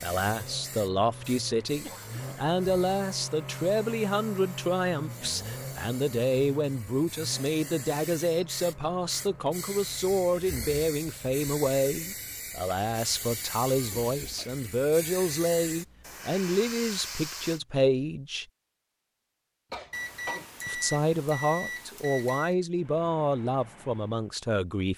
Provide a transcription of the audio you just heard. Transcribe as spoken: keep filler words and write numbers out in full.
Alas, the lofty city, and alas, the trebly hundred triumphs, and the day when Brutus made the dagger's edge surpass the conqueror's sword in bearing fame away. Alas for Tully's voice, and Virgil's lay, and Livy's pictured page. Side of the heart, or wisely bar love from amongst her grief